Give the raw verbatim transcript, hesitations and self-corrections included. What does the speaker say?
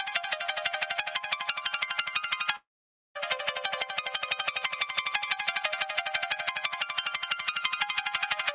(no speech)